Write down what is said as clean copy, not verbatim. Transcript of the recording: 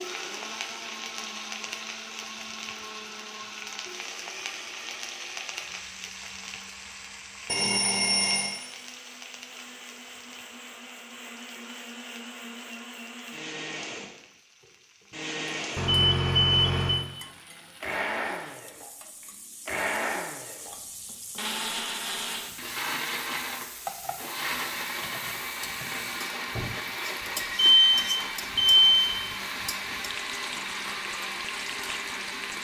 (no speech)